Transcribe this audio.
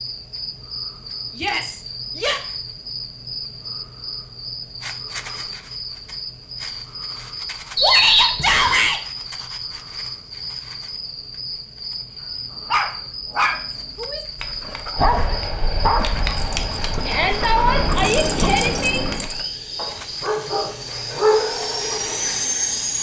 Yes! Yeah! What are you doing? Who is... And that one? Are you kidding me?